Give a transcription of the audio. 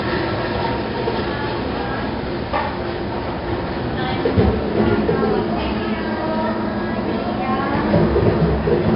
(no speech)